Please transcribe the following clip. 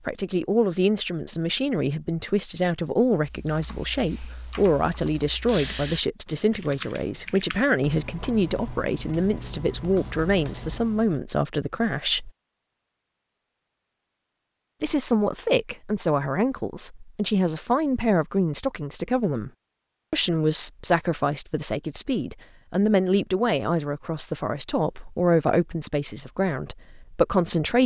Practically all of the instruments and machinery had been twisted out of all recognisable shape, or utterly destroyed by the ship's disintegrator rays, which apparently had continued to operate in the midst of its warped remains for some moments after the crash. This is somewhat thick, and so are her ankles, and she has a fine pair of green stockings to cover them. Caution was sacrificed for the sake of speed, and the men leaped away either across the forest top or over open spaces of ground, but concentration